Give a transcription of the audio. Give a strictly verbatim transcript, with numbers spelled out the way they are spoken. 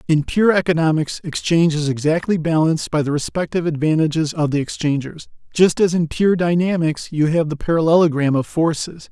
In pure economics, exchange is exactly balanced by the respective advantages of the exchangers. Just as in pure dynamics, you have the parallelogram of forces.